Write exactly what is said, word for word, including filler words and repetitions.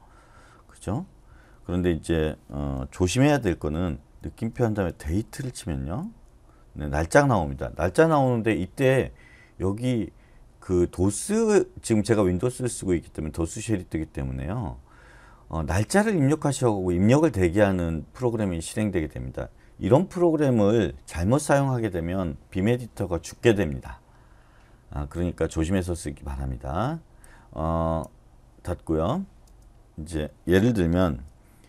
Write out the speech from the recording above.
그죠? 그런데 이제 어, 조심해야 될 거는 느낌표 한 다음에 데이트를 치면요. 네, 날짜 나옵니다. 날짜 나오는데 이때 여기 그 도스, 지금 제가 윈도우스를 쓰고 있기 때문에 도스 쉘이 뜨기 때문에요. 어, 날짜를 입력하시고 입력을 대기하는 프로그램이 실행되게 됩니다. 이런 프로그램을 잘못 사용하게 되면 빔 에디터가 죽게 됩니다. 아, 그러니까 조심해서 쓰기 바랍니다. 어, 닫고요. 이제 예를 들면